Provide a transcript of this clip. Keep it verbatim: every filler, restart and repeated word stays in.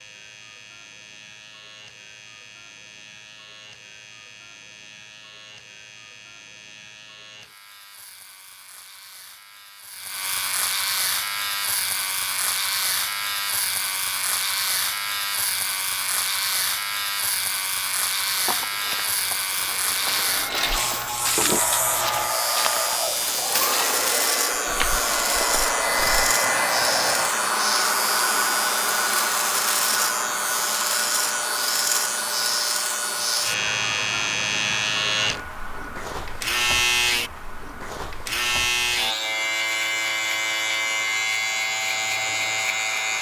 (no speech)